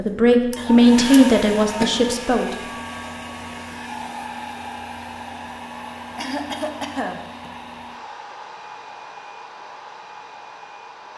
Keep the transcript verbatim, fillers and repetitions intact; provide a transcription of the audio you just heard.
The brig, he maintained that it was the ship's boat.